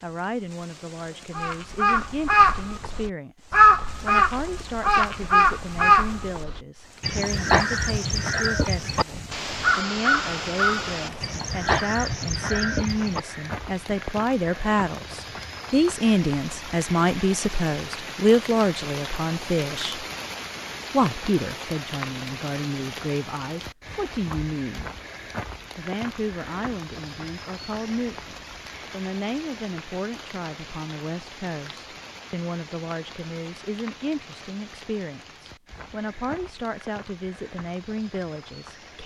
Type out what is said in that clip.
A ride in one of the large canoes is an interesting experience. When a party starts out to visit the neighboring villages, carrying invitations to a festival, the men are gaily dressed and shout and sing in unison as they ply their paddles. These Indians, as might be supposed, live largely upon fish. "Why, Peter," said Charmian, regarding me with grave eyes, "what do you mean?" The Vancouver Island Indians are called Newt, from the name of an important tribe upon the west coast. In one of the large canoes is an interesting experience. When a party starts out to visit the neighboring villages,